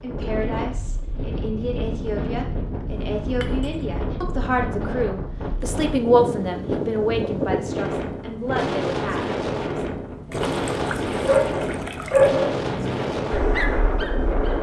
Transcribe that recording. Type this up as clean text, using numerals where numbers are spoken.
In paradise, in Indian Ethiopia, in Ethiopian India. Broke the heart of the crew. The sleeping wolf in them had been awakened by the struggle, and blood they would have.